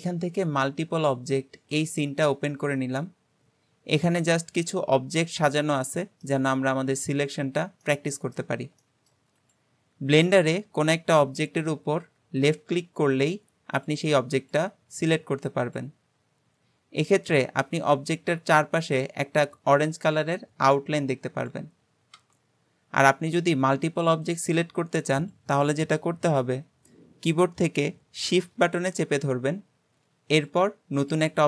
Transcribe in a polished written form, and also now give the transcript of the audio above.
এখান থেকে multiple object এই সিনটা ওপেন করে নিলাম। এখানে জাস্ট কিছু অবজেক্ট সাজানো আছে যেন আমরা আমাদের সিলেকশনটা প্র্যাকটিস করতে পারি। ব্লেন্ডারে কোনো একটা অবজেক্টের উপর লেফট ক্লিক করলেই আপনি সেই অবজেক্টটা সিলেক্ট করতে পারবেন। এক্ষেত্রে আপনি অবজেক্টের চারপাশে একটা অরেঞ্জ কালারের আউটলাইন দেখতে পারবেন। আর আপনি যদি মাল্টিপল অবজেক্ট সিলেক্ট করতে চান তাহলে যেটা করতে হবে, কিবোর্ড থেকে শিফট বাটনে চেপে ধরবেন, এরপর নতুন একটা